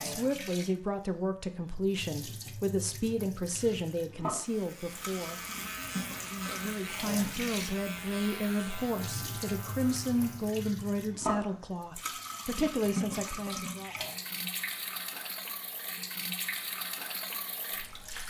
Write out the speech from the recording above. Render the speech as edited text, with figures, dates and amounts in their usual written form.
swiftly as he brought their work to completion with the speed and precision they had concealed before. A really fine thoroughbred gray Arab horse with a crimson gold-embroidered saddle cloth, particularly since I planned to draw.